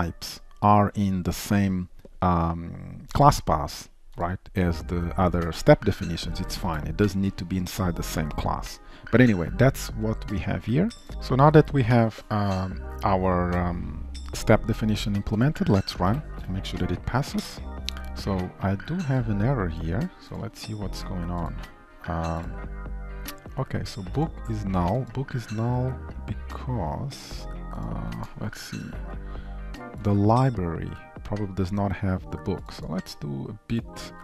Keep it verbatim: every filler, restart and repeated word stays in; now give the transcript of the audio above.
types are in the same um, class path, right, as the other step definitions, it's fine. It doesn't need to be inside the same class. But anyway, that's what we have here. So now that we have um, our um, step definition implemented, let's run and make sure that it passes. So I do have an error here, so let's see what's going on. Um, okay, so book is null. Book is null because, uh, let's see, the library probably does not have the book. So let's do a bit